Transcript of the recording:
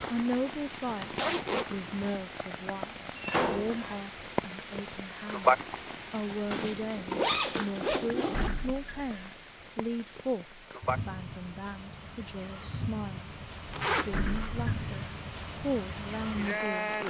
A noble sight, with nerves of wire, warm heart and open hand, a worthy dame, nor shriek nor tame, lead forth the phantom band to the joyous smile, singing with laughter, poured around the board.